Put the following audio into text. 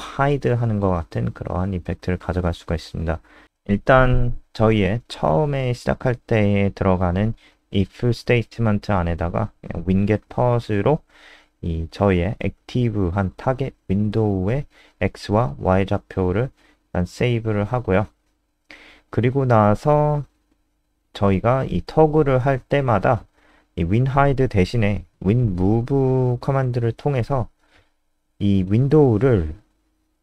하이드 하는 것 같은 그러한 이펙트를 가져갈 수가 있습니다. 일단 저희의 처음에 시작할 때에 들어가는 if 스테이트먼트 안에다가 winget purse로 이 저희의 액티브한 타겟 윈도우의 x와 y 좌표를 일단 세이브를 하고요. 그리고 나서 저희가 이 터그를 할 때마다 이 winHide 대신에 winMove 커맨드를 통해서 이 윈도우를